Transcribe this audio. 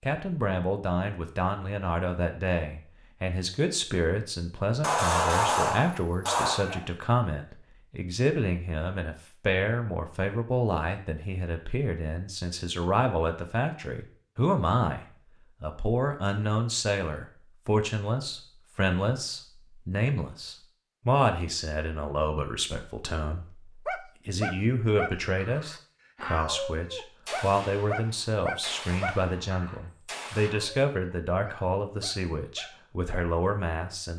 Captain Bramble dined with Don Leonardo that day, and his good spirits and pleasant converse were afterwards the subject of comment, exhibiting him in a far more favorable light than he had appeared in since his arrival at the factory. "Who am I? A poor unknown sailor, fortuneless, friendless, nameless." "Maud," he said in a low but respectful tone, "is it you who have betrayed us?" Cross which, while they were themselves screened by the jungle, they discovered the dark hull of the Sea Witch, with her lower masts and